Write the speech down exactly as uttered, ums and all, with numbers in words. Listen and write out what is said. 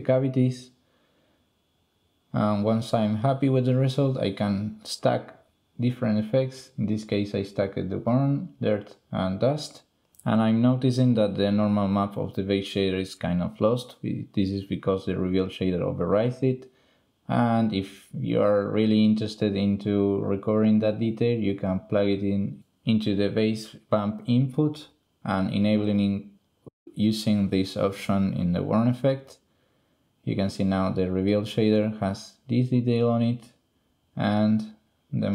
cavities. And once I'm happy with the result, I can stack different effects. In this case, I stacked the burn, dirt and dust. And I'm noticing that the normal map of the base shader is kind of lost. This is because the reveal shader overrides it. And if you are really interested into recording that detail, you can plug it in into the base bump input and enabling using this option in the burn effect. You can see now the reveal shader has this detail on it, and the